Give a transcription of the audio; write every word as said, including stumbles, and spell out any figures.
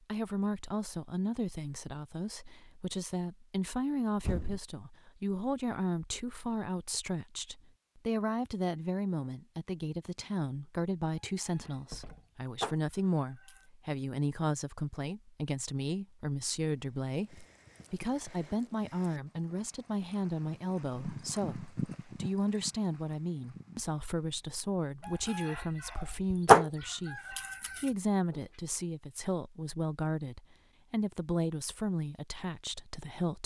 I have remarked also another thing, said Athos, which is that, in firing off your pistol, you hold your arm too far outstretched. They arrived that very moment at the gate of the town, guarded by two sentinels. I wish for nothing more. Have you any cause of complaint against me or Monsieur d'Herblay? Because I bent my arm and rested my hand on my elbow, so. Do you understand what I mean? Saul furbished a sword, which he drew from his perfumed leather sheath. He examined it to see if its hilt was well guarded, and if the blade was firmly attached to the hilt.